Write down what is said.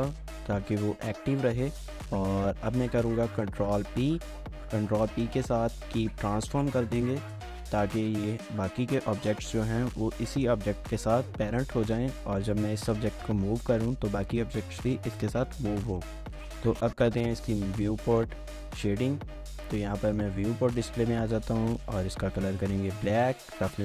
ताकि वो एक्टिव रहे। और अब मैं करूँगा कंट्रोल पी के साथ कीप ट्रांसफॉर्म कर देंगे ताकि ये बाकी के ऑब्जेक्ट्स जो हैं वो इसी ऑब्जेक्ट के साथ पेरेंट हो जाएं, और जब मैं इस ऑब्जेक्ट को मूव करूं तो बाकी ऑब्जेक्ट्स भी इसके साथ मूव हो। तो अब करते हैं इसकी व्यू पोर्ट शेडिंग। तो यहाँ पर मैं व्यू पोर्ट डिस्प्ले में आ जाता हूँ और इसका कलर करेंगे ब्लैक।